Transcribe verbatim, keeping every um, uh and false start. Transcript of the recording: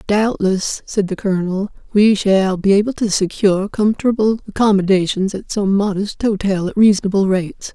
"Doubtless," said the colonel, "we shall be able to secure comfortable accommodations at some modest hotel at reasonable rates.